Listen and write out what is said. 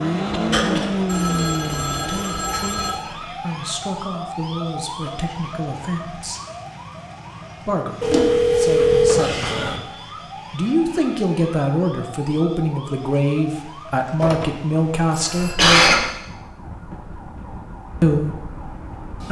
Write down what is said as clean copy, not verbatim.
I struck off the rules for a technical offense. Bargo, do you think you'll get that order for the opening of the grave at Market Milcaster? No.